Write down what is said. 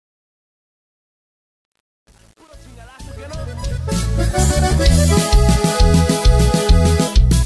(no speech)